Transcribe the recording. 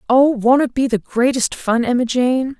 Oh, won't it be the greatest fun, Emma Jane?